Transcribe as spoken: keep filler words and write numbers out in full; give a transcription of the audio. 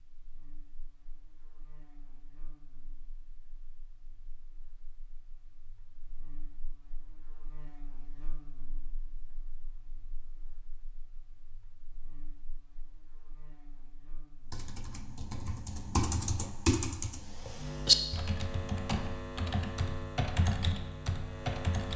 (no speech)